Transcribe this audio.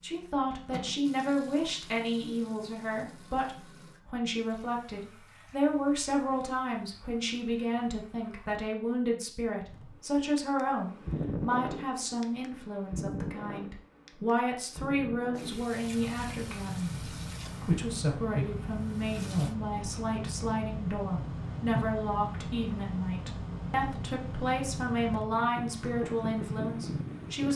She thought that she never wished any evil to her, but when she reflected, there were several times when she began to think that a wounded spirit, such as her own, might have some influence of the kind. Wyatt's 3 rooms were in the after cabin, which was separated from the main room by a slight sliding door, never locked even at night. Death took place from a malign spiritual influence. She was